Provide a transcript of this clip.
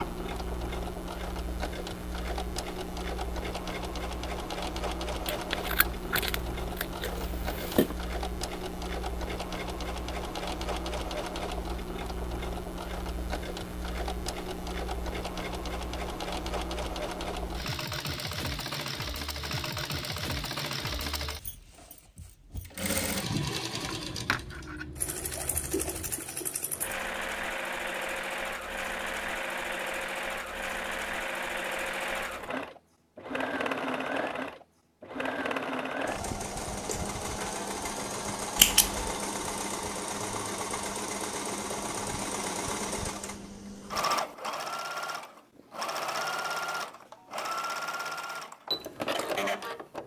(no speech)